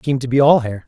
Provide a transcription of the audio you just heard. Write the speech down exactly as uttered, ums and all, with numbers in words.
seemed to be all hair.